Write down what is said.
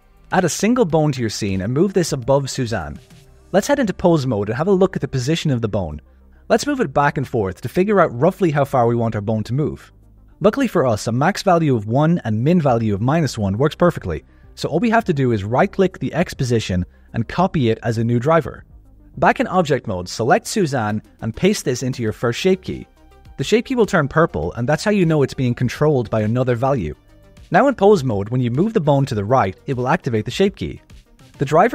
Add a single bone to your scene and move this above Suzanne. Let's head into pose mode and have a look at the position of the bone. Let's move it back and forth to figure out roughly how far we want our bone to move. Luckily for us, a max value of 1 and min value of -1 works perfectly, so all we have to do is right-click the X position and copy it as a new driver. Back in object mode, select Suzanne and paste this into your first shape key. The shape key will turn purple, and that's how you know it's being controlled by another value. Now in pose mode, when you move the bone to the right, it will activate the shape key. The driver